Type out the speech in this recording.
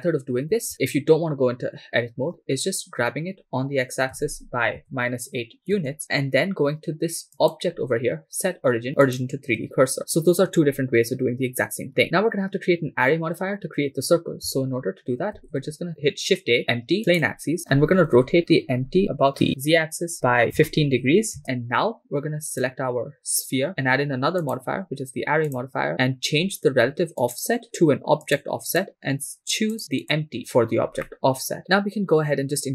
method of doing this, if you don't want to go into edit mode, is just grabbing it on the x-axis by -8 units and then going to this object over here, set origin to 3D cursor. So those are two different ways of doing the exact same thing. Now we're gonna have to create an array modifier to create the circle. So in order to do that, we're just gonna hit Shift A, empty, plane axes, and we're gonna rotate the empty about the z-axis by 15 degrees. And now we're gonna select our sphere and add in another modifier, which is the array modifier, and change the relative offset to an object offset and choose the empty for the object offset. Now we can go ahead and just